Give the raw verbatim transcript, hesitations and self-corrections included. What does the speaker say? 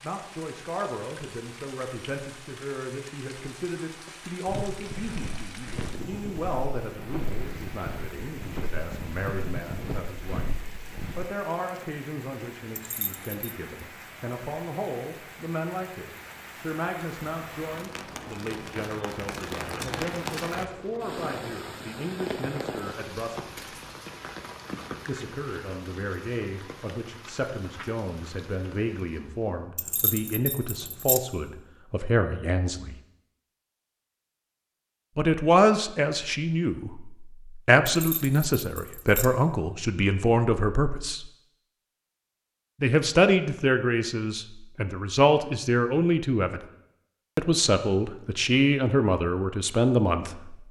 Mountjoy Scarborough had been so represented to her that she had considered it to be almost a duty to use. He knew well that as a rule it was not fitting he should ask a married man about his wife, but there are occasions on which an excuse can be given, and upon the whole, the men liked it. Sir Magnus Mountjoy, the late General Belvedere, had been for the last four or five years the English minister at Brussels. This occurred on the very day on which Septimus Jones had been vaguely informed of the iniquitous falsehood of Harry Annesley. But it was, as she knew, absolutely necessary that her uncle should be informed of her purpose. They have studied their graces, and the result is there only too evident. It was settled that she and her mother were to spend the month